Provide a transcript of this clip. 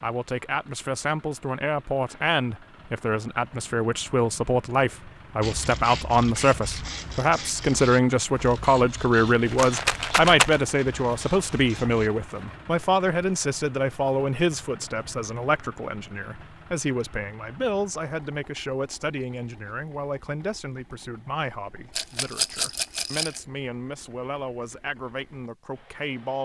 I will take atmosphere samples through an airport, and if there is an atmosphere which will support life, I will step out on the surface. Perhaps, considering just what your college career really was, I might better say that you are supposed to be familiar with them. My father had insisted that I follow in his footsteps as an electrical engineer. As he was paying my bills, I had to make a show at studying engineering while I clandestinely pursued my hobby, literature. Minutes me and Miss Willella was aggravating the croquet ball